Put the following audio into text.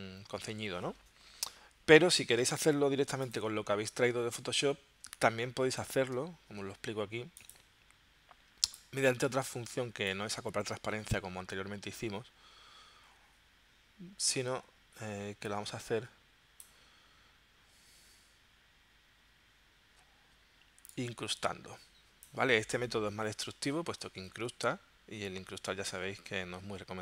ceñido, ¿no? Pero si queréis hacerlo directamente con lo que habéis traído de Photoshop, también podéis hacerlo, como lo explico aquí, mediante otra función que no es acoplar transparencia como anteriormente hicimos, sino que lo vamos a hacer incrustando, ¿vale? Este método es más destructivo puesto que incrusta, y el incrustar ya sabéis que no es muy recomendable.